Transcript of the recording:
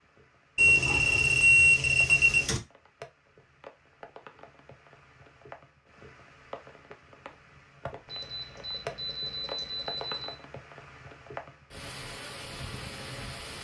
(no speech)